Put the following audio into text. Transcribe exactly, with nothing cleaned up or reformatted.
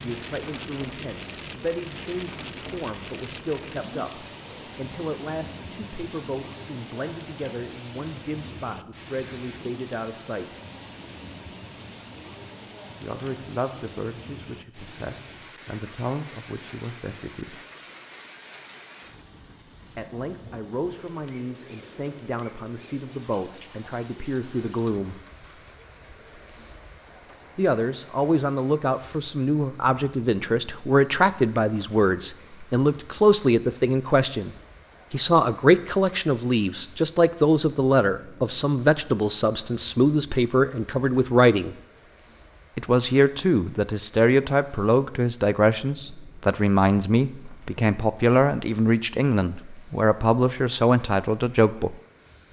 The excitement grew intense. Betty changed its form, but was still kept up, until at last two paper boats seemed blended together in one dim spot which gradually faded out of sight. Theodoric loved the virtues which he possessed, and the talents of which he was destitute. At length I rose from my knees and sank down upon the seat of the boat, and tried to peer through the gloom. The others, always on the lookout for some new object of interest, were attracted by these words, and looked closely at the thing in question. He saw a great collection of leaves, just like those of the letter, of some vegetable substance smooth as paper and covered with writing. It was here, too, that his stereotyped prologue to his digressions, "That reminds me," became popular and even reached England, where a publisher so entitled a joke book.